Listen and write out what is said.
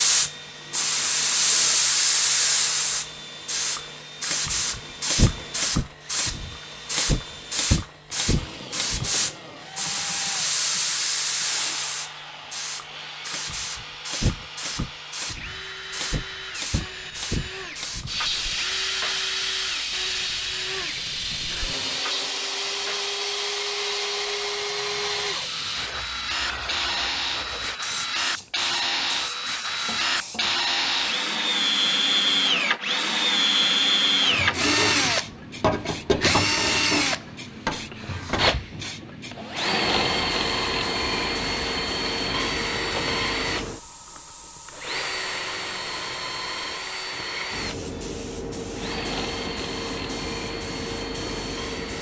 (no speech)